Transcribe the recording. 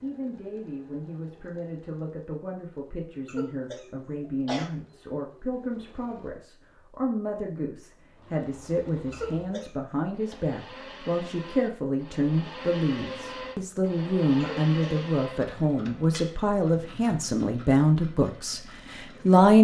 Even Davy, when he was permitted to look at the wonderful pictures in her Arabian Nights, or Pilgrim's Progress, or Mother Goose, had to sit with his hands behind his back while she carefully turned the leaves. His little room under the roof at home was a pile of handsomely bound books. Lying